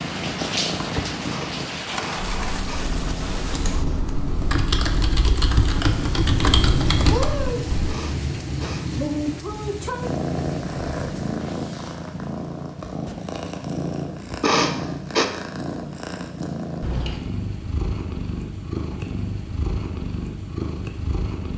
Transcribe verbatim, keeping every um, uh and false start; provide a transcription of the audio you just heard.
(no speech)